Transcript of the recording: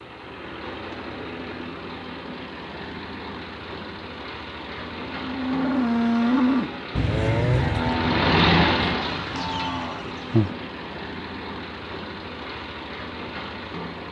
(no speech)